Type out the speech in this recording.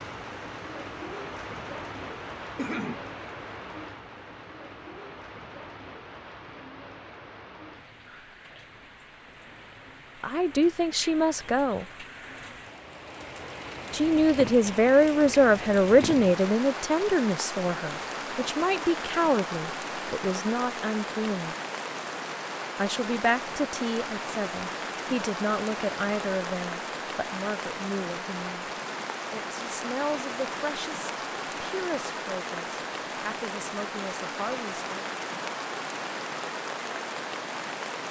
I do think she must go. She knew that his very reserve had originated in a tenderness for her, which might be cowardly, but was not unfeeling. I shall be back to tea at 7. He did not look at either of them, but Margaret knew what he meant. It smells of the freshest, purest fragrance, after the smokiness of Harley Street.